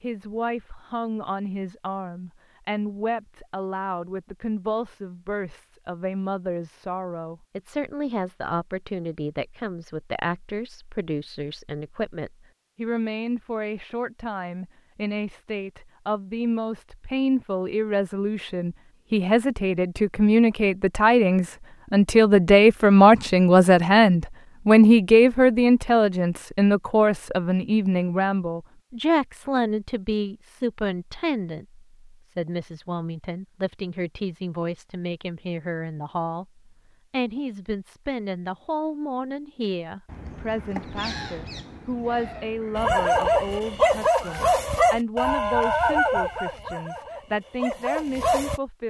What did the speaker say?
His wife hung on his arm and wept aloud with the convulsive bursts of a mother's sorrow. It certainly has the opportunity that comes with the actors, producers, and equipment. He remained for a short time in a state of the most painful irresolution. He hesitated to communicate the tidings until the day for marching was at hand, when he gave her the intelligence in the course of an evening ramble. "Jack's learning to be superintendent," said Mrs. Wilmington, lifting her teasing voice to make him hear her in the hall. "And he's been spending the whole morning here." Present pastor, who was a lover of old customs, and one of those simple Christians that think their mission fulfilled